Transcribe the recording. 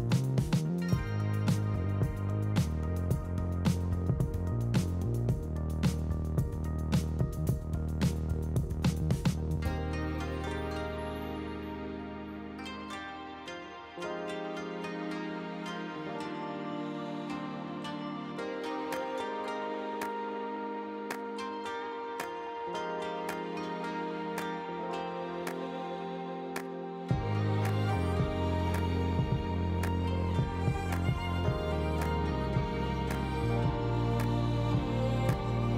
(no speech)